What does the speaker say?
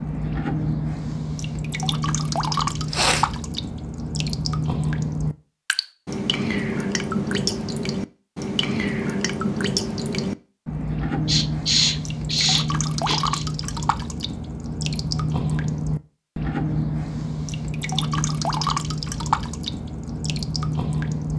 (no speech)